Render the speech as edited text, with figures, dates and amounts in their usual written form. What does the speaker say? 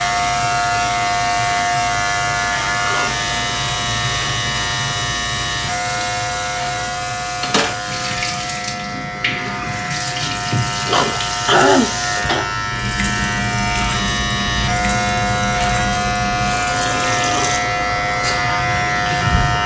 (no speech)